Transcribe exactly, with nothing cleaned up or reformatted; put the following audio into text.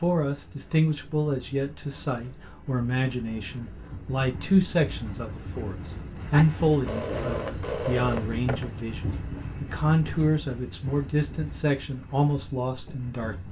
Before us, distinguishable as yet to sight or imagination, lie two sections of a forest, unfolding itself beyond range of vision, the contours of its more distant section almost lost in darkness.